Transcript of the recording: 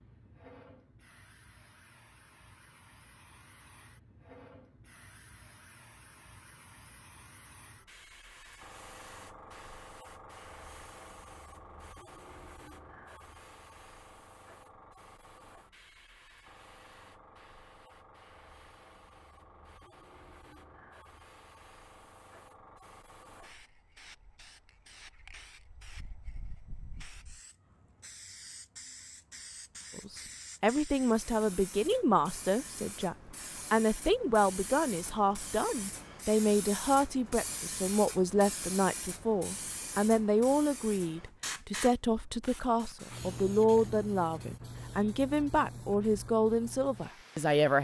"Everything must have a beginning, master," said Jack, "and a thing well begun is half done." They made a hearty breakfast on what was left the night before, and then they all agreed to set off to the castle of the Lord Dunlavin and give him back all his gold and silver. "As I ever